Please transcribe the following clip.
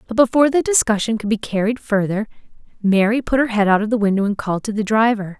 But before the discussion could be carried further, Mary put her head out of the window and called to the driver.